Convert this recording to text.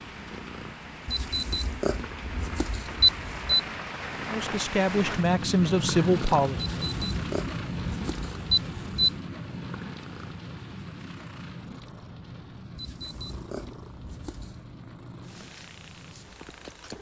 Most established maxims of civil polity.